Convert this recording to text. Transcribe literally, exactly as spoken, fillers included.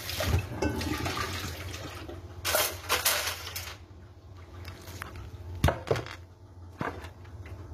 (no speech)